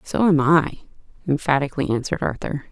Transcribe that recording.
So am I, emphatically answered Arthur.